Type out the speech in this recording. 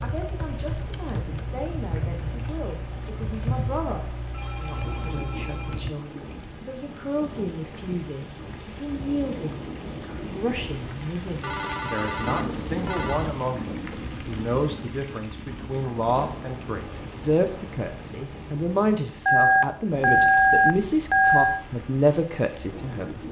I don't think I'm justified in staying there against his will, because he's my brother." Not before he shrugged his shoulders. There was a cruelty in refusing, but in yielding there was a crushing misery. "There is not a single one among them who knows the difference between law and grace," observed the courtesy, and reminded herself at the moment that Mrs. Toff had never curtsied to her before.